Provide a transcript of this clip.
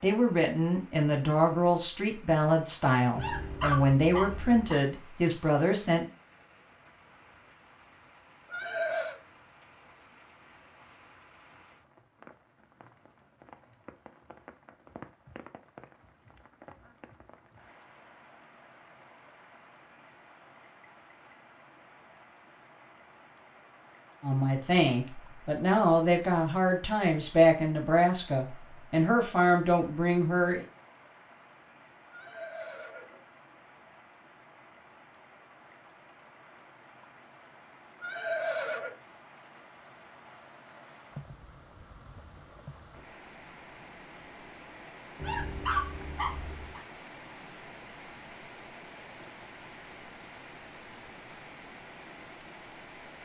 They were written in the doggerel street ballad style, and when they were printed, his brother sent I think, but now they've got hard times back in Nebraska, and her farm don't bring her